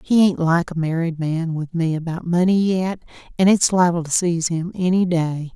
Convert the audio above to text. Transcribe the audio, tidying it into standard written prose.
He ain't like a married man with me about money yet, and it's liable to seize him any day.